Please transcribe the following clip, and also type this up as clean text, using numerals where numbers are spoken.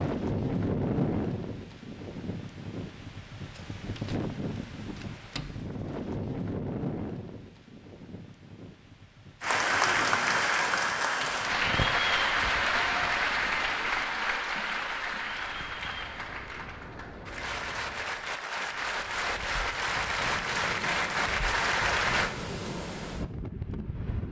(no speech)